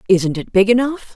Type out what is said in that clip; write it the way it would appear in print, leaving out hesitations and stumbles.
Isn't it big enough?